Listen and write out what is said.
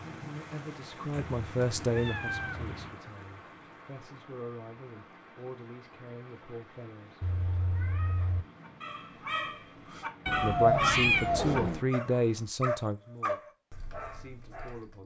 How can I ever describe my first day in the hospital at Spitali? Vessels were arriving and orderlies carrying the poor fellows in the Black Sea for 2 or 3 days and sometimes more. It seemed to pall upon